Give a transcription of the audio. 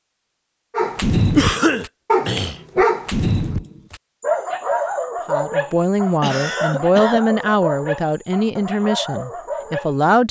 hot boiling water and boil them an hour without any intermission. If allowed